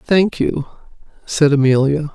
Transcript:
"Thank you," said Amelia.